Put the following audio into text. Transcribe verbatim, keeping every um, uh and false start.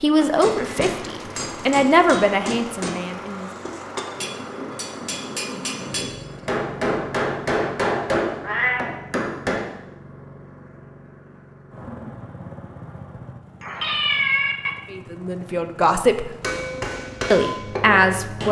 He was over fifty and had never been a handsome man. Linfield gossip, as well.